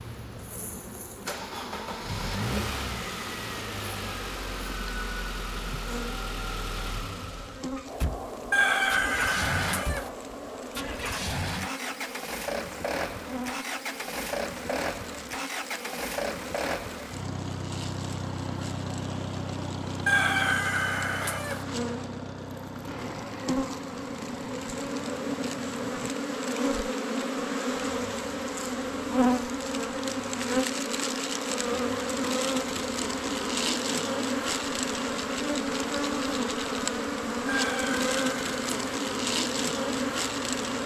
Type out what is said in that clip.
(no speech)